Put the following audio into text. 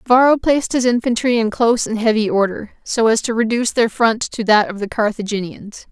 Varro placed his infantry in close and heavy order, so as to reduce their front to that of the Carthaginians.